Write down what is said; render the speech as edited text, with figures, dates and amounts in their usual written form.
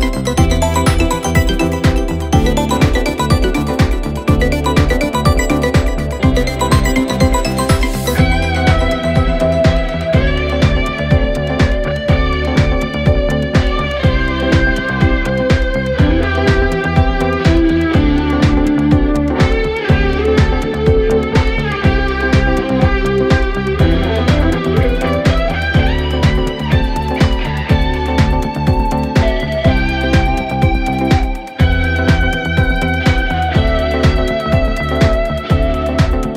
(no speech)